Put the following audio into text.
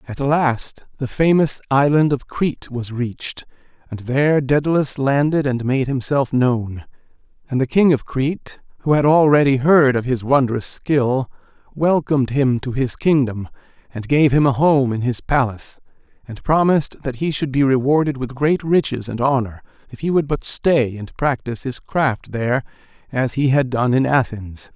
At last the famous island of Crete was reached, and there Daedalus landed and made himself known. And the king of Crete, who had already heard of his wondrous skill, welcomed him to his kingdom, and gave him a home in his palace, and promised that he should be rewarded with great riches and honor, if he would but stay and practice his craft there, as he had done in Athens.